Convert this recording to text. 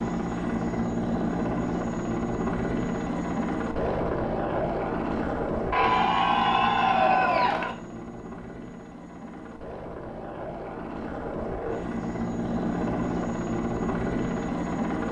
(no speech)